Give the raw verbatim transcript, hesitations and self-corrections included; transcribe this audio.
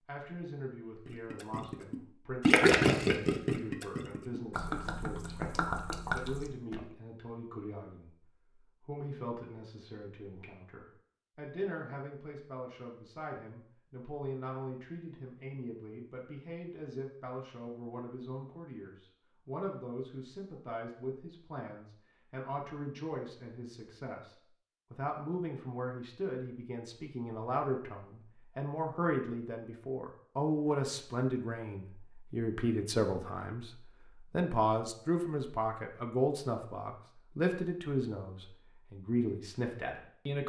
After his interview with Pierre in Moscow, Prince said Petersburg on business and told his family, literally to meet Anatoly Kuryagin, whom he felt it necessary to encounter. At dinner, having placed Balashov beside him, Napoleon not only treated him amiably, but behaved as if Balashov were one of his own courtiers, one of those who sympathized with his plans and ought to rejoice at his success. Without moving from where he stood, he began speaking in a louder tone and more hurriedly than before. "Oh, what a splendid reign!" he repeated several times, then paused, drew from his pocket a gold snuff-box, lifted it to his nose, and greedily sniffed at it. In a